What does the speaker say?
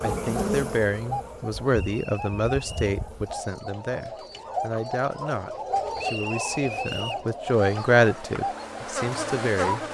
I think their bearing was worthy of the mother state which sent them there, and I doubt not she will receive them with joy and gratitude. It seems to vary